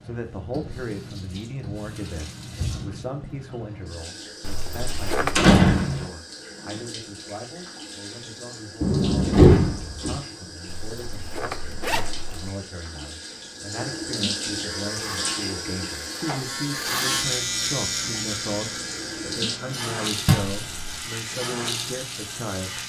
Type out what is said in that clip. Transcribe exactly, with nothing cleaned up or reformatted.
so that the whole period from the Median War event, with some peaceful interval, was spent by either with his rivals or with his own revolt, constantly avoiding the military knowledge. And that experience was of learning the school of danger. To receive a different shock in the thought that an unmarried girl may suddenly get the child